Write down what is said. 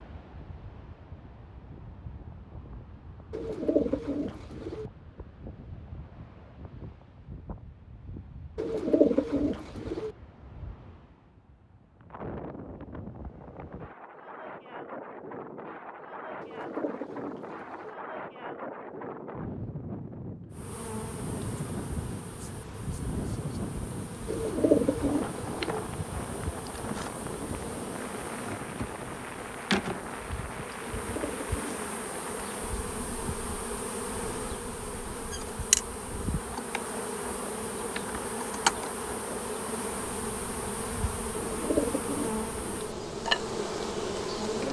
(no speech)